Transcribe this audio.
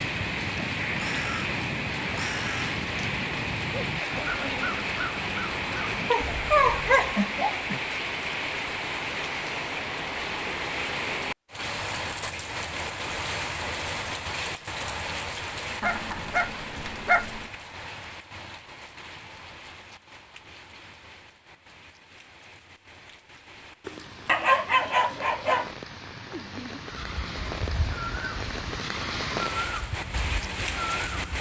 (no speech)